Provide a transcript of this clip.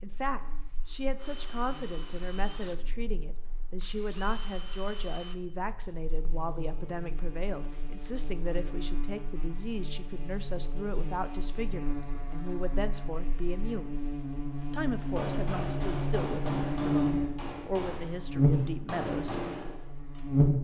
In fact, she had such confidence in her method of treating it that she would not have Georgia and me vaccinated while the epidemic prevailed, insisting that if we should take the disease she could nurse us through it without disfigurement, and we would thenceforth be immune. Time, of course, had not stood still with the or with the history of Deep Meadows.